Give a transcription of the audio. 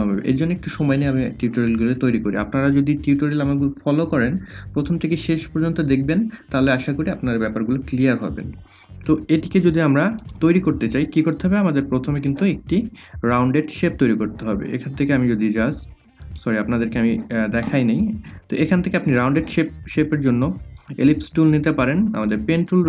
হবে। এর জন্য একটু সময় নিয়ে আমি টিউটোরিয়ালগুলো তৈরি করি। আপনারা যদি টিউটোরিয়াল আমাকে ফলো করেন প্রথম থেকে শেষ পর্যন্ত দেখবেন, তাহলে আশা করি আপনার ব্যাপারগুলো ক্লিয়ার হবেন। তো এটিকে যদি আমরা তৈরি করতে চাই কি করতে হবে, আমাদের প্রথমে কিন্তু একটি রাউন্ডেড শেপ তৈরি করতে হবে। এখান থেকে আমি যদি আপনাদেরকে আমি দেখাই নেই, তো এখান থেকে আপনি রাউন্ডেড শেপের জন্য এলিপস টুল নিতে পারেন, আমাদের পেন টুল